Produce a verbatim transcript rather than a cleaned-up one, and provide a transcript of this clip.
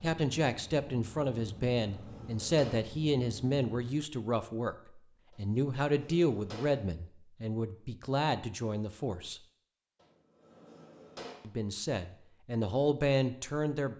Captain Jack stepped in front of his band and said that he and his men were used to rough work, and knew how to deal with red men, and would be glad to join the force. It had been said, and the whole band turned their